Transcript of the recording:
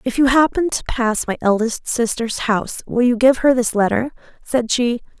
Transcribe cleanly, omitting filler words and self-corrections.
If you happen to pass my eldest sister's house, will you give her this letter?" said she.